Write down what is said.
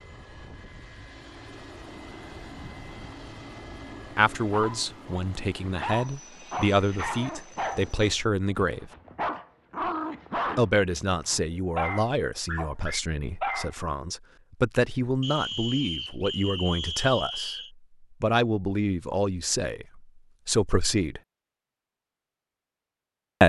Afterwards, one taking the head, the other the feet, they placed her in the grave. "Albert does not say you are a liar, Signor Pastrini," said Franz, "but that he will not believe what you are going to tell us. But I will believe all you say, so proceed."